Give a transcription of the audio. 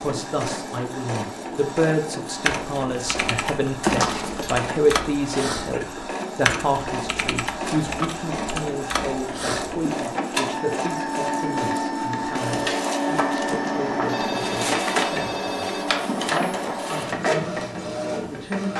'Twas thus I ween the birds of Stephanus to heaven kept by Herodes' help, the harpies tree, whose beaten tales told by Poison, which the feet of Phineas and Talent each took over the